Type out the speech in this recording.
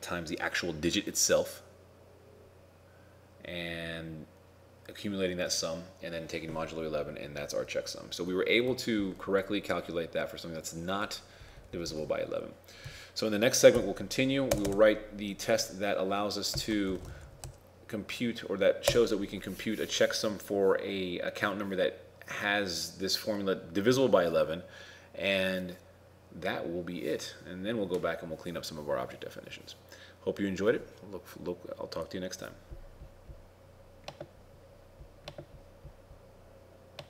times the actual digit itself, and accumulating that sum, and then taking modulo 11, and that's our checksum. So we were able to correctly calculate that for something that's not divisible by 11. So in the next segment, we'll continue. We will write the test that allows us to compute, or that shows that we can compute a checksum for a account number that has this formula divisible by 11, and that will be it. And then we'll go back and we'll clean up some of our object definitions. Hope you enjoyed it. I'll talk to you next time.